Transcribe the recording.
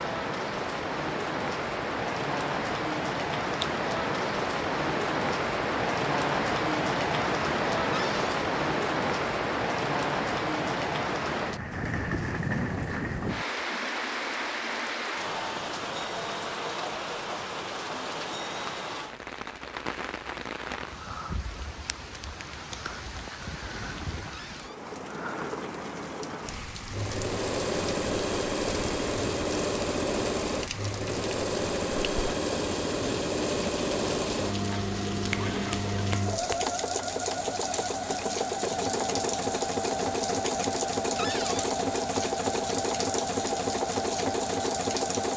(no speech)